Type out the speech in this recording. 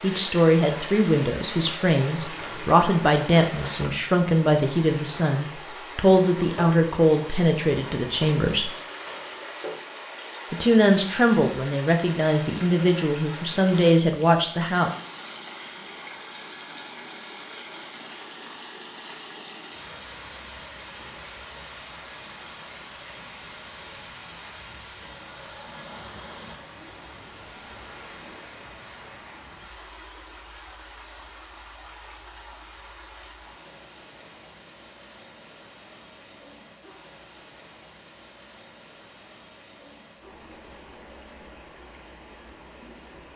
Each story had 3 windows, whose frames, rotted by dampness and shrunken by the heat of the sun, told that the outer cold penetrated to the chambers. The 2 nuns trembled when they recognized the individual who for some days had watched the house.